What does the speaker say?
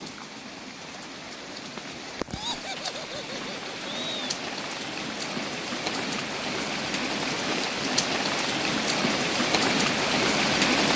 (no speech)